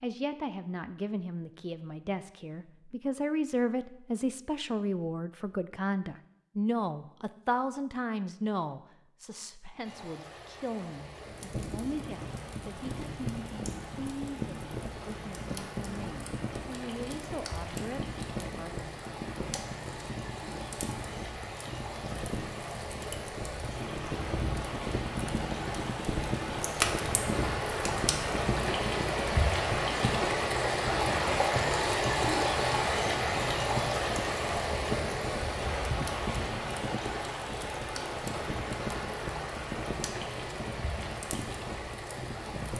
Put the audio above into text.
As yet I have not given him the key of my desk here, because I reserve it as a special reward for good conduct. No, 1,000 times no. Suspense would kill me. I can only guess that he has been pleased with his information. Are you really so obdurate?